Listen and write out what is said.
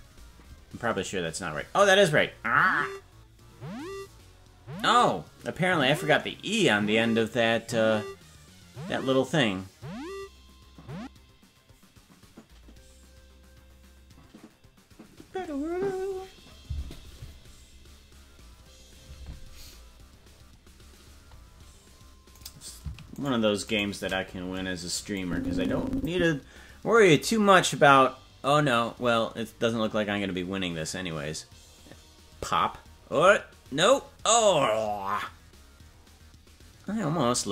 I'm probably sure that's not right. Oh, that is right. Ah! Oh, apparently I forgot the E on the end of that, that little thing. One of those games that I can win as a streamer, because I don't need to worry too much about, oh no, well, it doesn't look like I'm going to be winning this anyways. Pop. Or, nope. Oh! I almost